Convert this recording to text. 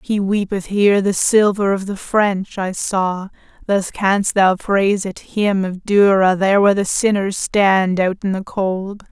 He weepeth here the silver of the French I saw. Thus canst thou praise it, him of Dura, there where the sinners stand out in the cold.